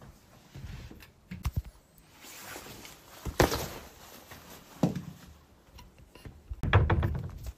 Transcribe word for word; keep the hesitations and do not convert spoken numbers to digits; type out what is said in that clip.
(no speech)